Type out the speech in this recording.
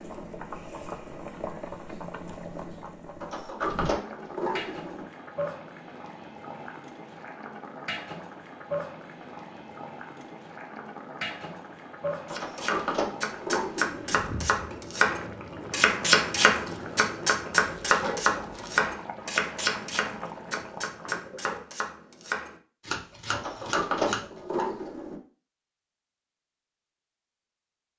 (no speech)